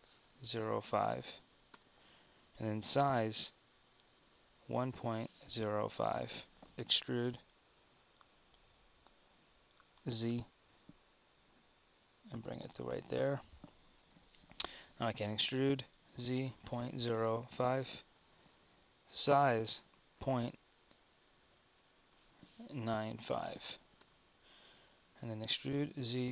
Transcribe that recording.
1.05, and then size 1.05. Extrude Z and bring it to right there. Now I can extrude Z 0.05, size 0.95, and then extrude Z